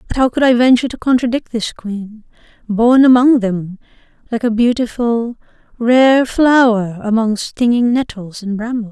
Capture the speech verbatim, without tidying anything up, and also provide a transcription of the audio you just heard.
But how could I venture to contradict this queen, born among them, like a beautiful, rare flower among stinging nettles and brambles?